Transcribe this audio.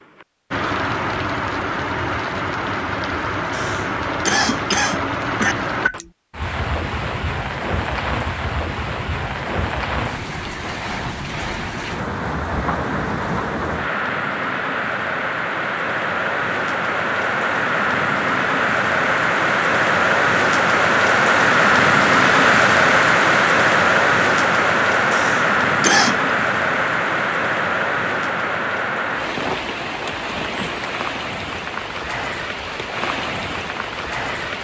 (no speech)